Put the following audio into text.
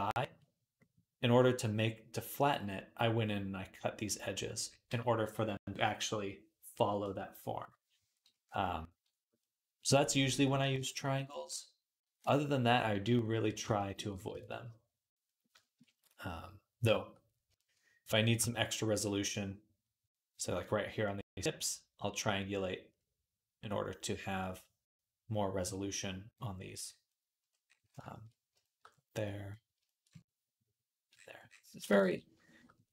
eye, in order to flatten it, I went in and I cut these edges in order for them to actually follow that form. So that's usually when I use triangles. Other than that, I do really try to avoid them. Though, if I need some extra resolution, so like right here on these tips, I'll triangulate in order to have more resolution on these. There. It's very,